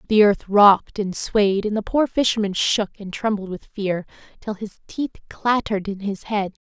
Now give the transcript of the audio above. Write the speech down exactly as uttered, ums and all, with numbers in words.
The earth rocked and swayed, and the poor fisherman shook and trembled with fear, till his teeth clattered in his head.